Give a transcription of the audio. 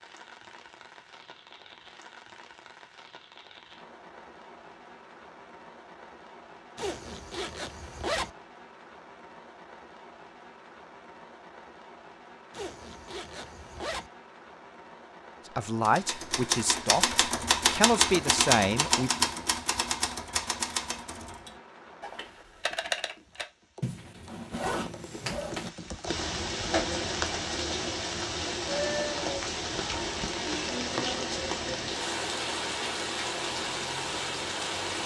Of light, which is stop, cannot be the same with